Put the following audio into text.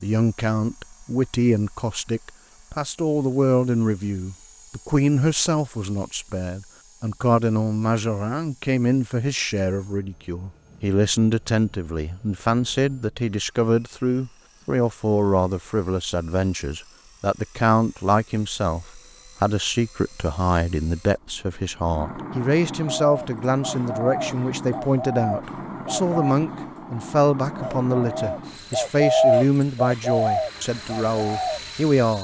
The young count, witty and caustic, passed all the world in review. The queen herself was not spared, and Cardinal Mazarin came in for his share of ridicule. He listened attentively, and fancied that he discovered through 3 or 4 rather frivolous adventures that the count, like himself, had a secret to hide in the depths of his heart. He raised himself to glance in the direction which they pointed out, saw the monk, and fell back upon the litter. His face, illumined by joy, said to Raoul, "Here we are.